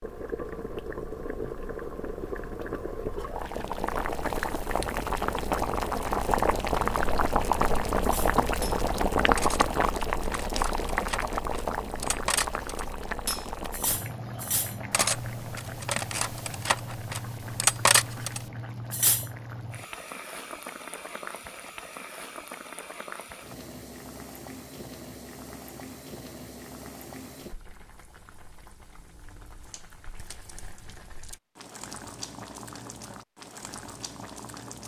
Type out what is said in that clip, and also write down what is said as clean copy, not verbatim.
(no speech)